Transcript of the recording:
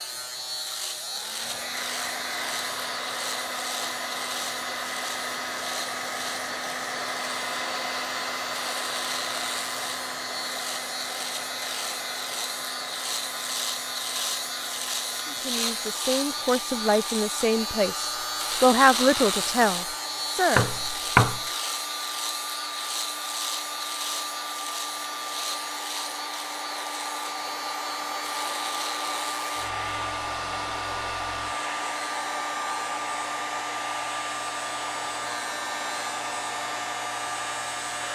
Continues the same course of life in the same place, will have little to tell. Sir.